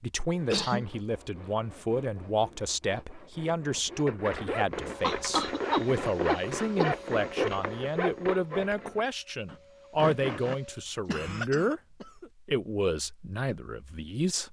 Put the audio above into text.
Between the time he lifted one foot and walked a step, he understood what he had to face. With a rising inflection on the end, it would have been a question. Are they going to surrender? It was neither of these.